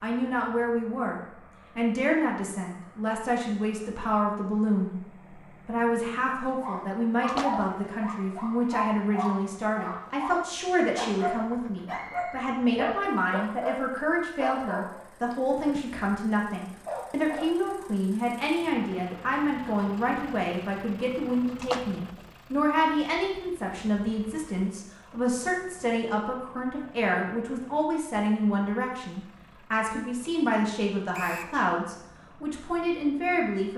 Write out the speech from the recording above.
I knew not where we were, and dared not descend, lest I should waste the power of the balloon. But I was half hopeful that we might be above the country from which I had originally started. I felt sure that she would come with me, but had made up my mind that if her courage failed her, the whole thing should come to nothing. Neither king nor queen had any idea that I meant going right away if I could get the wind to take me, nor had he any conception of the existence of a certain steady upper current of air which was always setting in one direction, as could be seen by the shape of the high clouds, which pointed invariably